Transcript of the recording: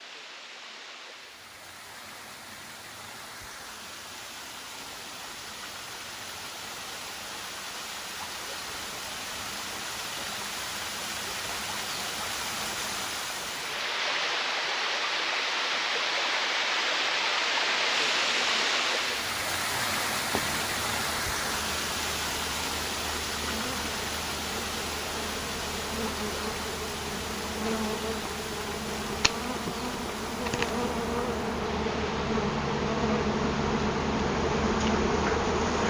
(no speech)